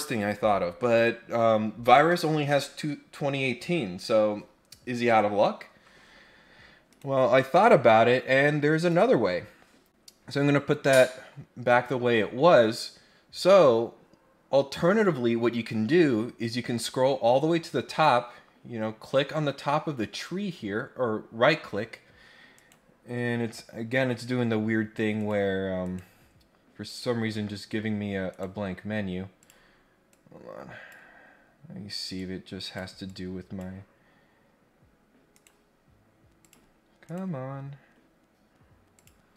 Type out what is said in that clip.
thing I thought of, but Virus only has 2018, so is he out of luck? Well, I thought about it, and there's another way. So I'm going to put that back the way it was. So alternatively, what you can do is you can scroll all the way to the top, you know, click on the top of the tree here, or right click, and it's doing the weird thing where for some reason just giving me a blank menu. Hold on. Let me see if it just has to do with my... Come on.